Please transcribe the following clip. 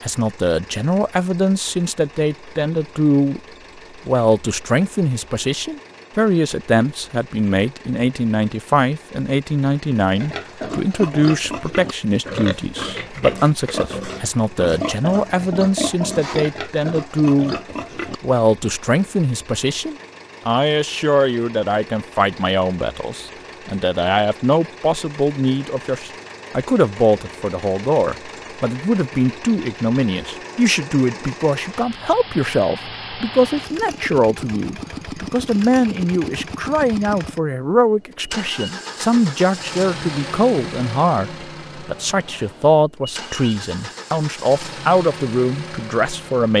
That's not the general evidence, since that they tended to, well, to strengthen his position. Various attempts had been made in 1895 and 1899 to introduce protectionist duties, but unsuccessful. That's not the general evidence, since that they tended to, well, to strengthen his position. I assure you that I can fight my own battles, and that I have no possible need of yours. I could have bolted for the whole door, but it would have been too ignominious. You should do it because you can't help yourself, because it's natural to you, because the man in you is crying out for heroic expression. Some judged her to be cold and hard, but such a thought was treason. Bounced off out of the room to dress for a maid.